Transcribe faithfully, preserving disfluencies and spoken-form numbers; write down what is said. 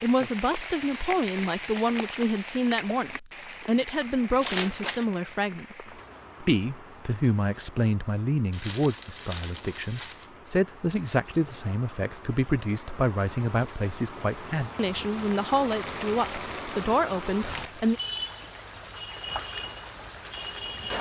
It was a bust of Napoleon like the one which we had seen that morning, and it had been broken into similar fragments. B, to whom I explained my leaning towards this style of diction, said that exactly the same effect could be produced by writing about places quite handy. When the hall lights flew up, the door opened, and